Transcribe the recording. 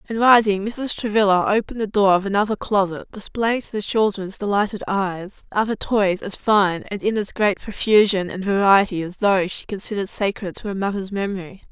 and rising, Mrs. Travilla opened the door of another closet, displaying to the children's delighted eyes other toys as fine and in as great profusion and variety as those she considered sacred to her mother's memory.